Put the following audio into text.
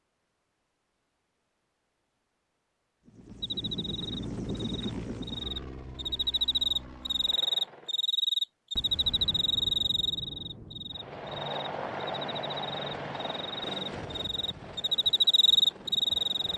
(no speech)